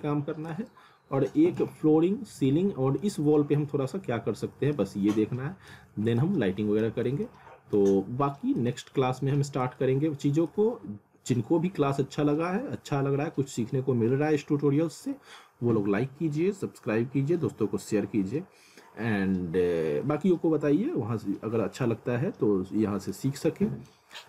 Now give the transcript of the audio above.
काम करना है और एक फ्लोरिंग सीलिंग और इस वॉल पे हम थोड़ा सा क्या कर सकते हैं, बस ये देखना है। देन हम लाइटिंग वगैरह करेंगे। तो बाकी नेक्स्ट क्लास में हम स्टार्ट करेंगे चीज़ों को। जिनको भी क्लास अच्छा लग रहा है, कुछ सीखने को मिल रहा है इस ट्यूटोरियल्स से, वो लोग लाइक कीजिए, सब्सक्राइब कीजिए, दोस्तों को शेयर कीजिए एंड बाकियों को बताइए, वहाँ से अगर अच्छा लगता है तो यहाँ से सीख सकें।